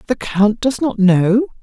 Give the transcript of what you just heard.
The Count does not know?